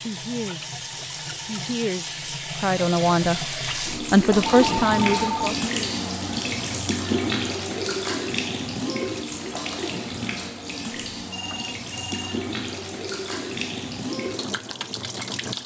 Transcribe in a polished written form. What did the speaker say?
He hears, cried Onawanda, and for the first time Ravenclaw knew.